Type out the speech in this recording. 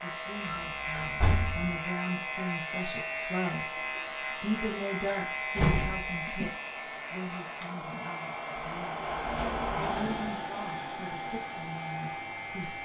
The freehold flow, and the ground's firm freshets flow. Deep in their dark sea cowpen pits, where his sombre eyes glow, they live and thaw for the fitful man who